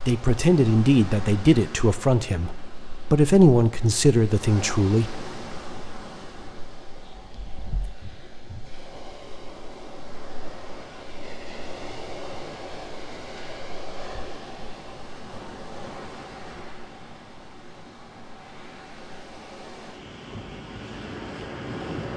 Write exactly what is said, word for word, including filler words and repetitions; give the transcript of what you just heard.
They pretended indeed that they did it to affront him, but if anyone considered the thing truly,